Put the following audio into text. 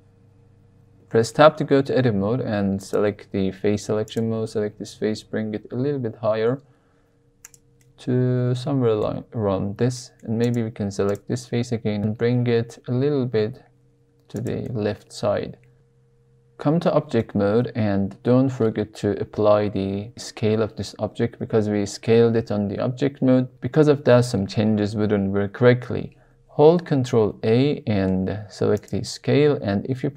Press tab to go to edit mode and select the face selection mode. Select this face, bring it a little bit higher to somewhere around this, and maybe we can select this face again and bring it a little bit to the left side. Come to object mode and don't forget to apply the scale of this object because we scaled it on the object mode. Because of that, some changes wouldn't work correctly. Hold Ctrl A and select the scale, and if you